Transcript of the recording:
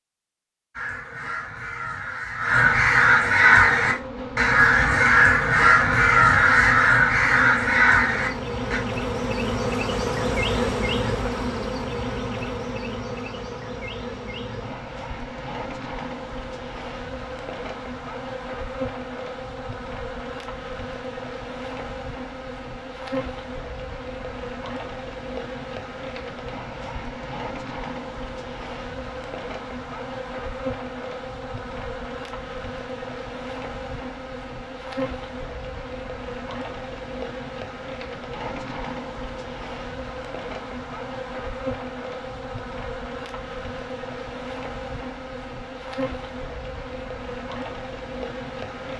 (no speech)